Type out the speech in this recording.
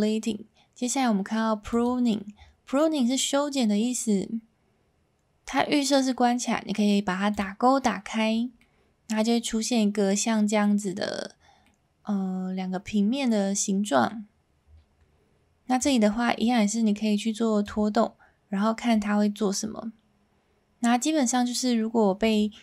splitting。接下来我们看到 pruning 是修剪的意思，它预设是关卡，你可以把它打勾打开，它就会出现一个像这样子的两个平面的形状。那这里的话一样也是你可以去做拖动，然后看它会做什么。那基本上就是如果被